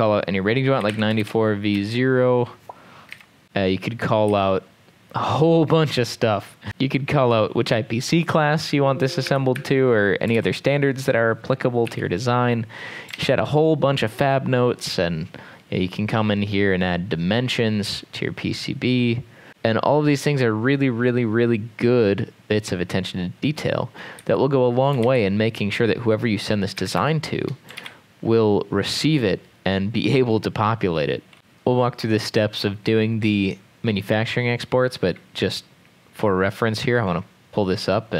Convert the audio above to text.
call out any ratings you want, like 94v0. You could call out a whole bunch of stuff. You could call out which IPC class you want this assembled to, or any other standards that are applicable to your design. You should add a whole bunch of fab notes, and you can come in here and add dimensions to your PCB. And all of these things are really, really, really good bits of attention to detail that will go a long way in making sure that whoever you send this design to will receive it and be able to populate it. We'll walk through the steps of doing the manufacturing exports, but just for reference here, I want to pull this up